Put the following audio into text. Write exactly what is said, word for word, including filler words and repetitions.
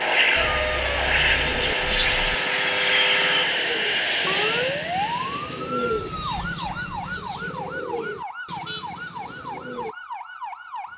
(no speech)